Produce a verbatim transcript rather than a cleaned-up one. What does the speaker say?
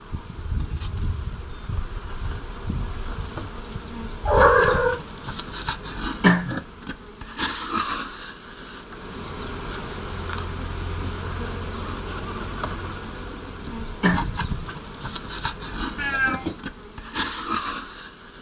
(no speech)